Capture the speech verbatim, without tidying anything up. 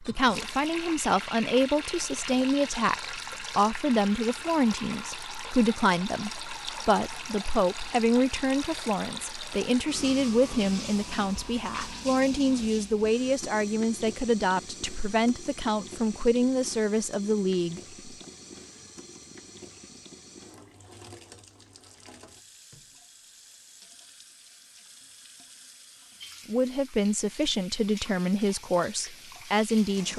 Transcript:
The Count, finding himself unable to sustain the attack, offered them to the Florentines, who declined them. But the Pope, having returned to Florence, they interceded with him in the Count's behalf. Florentines used the weightiest arguments they could adopt to prevent the Count from quitting the service of the League. Would have been sufficient to determine his course, as indeed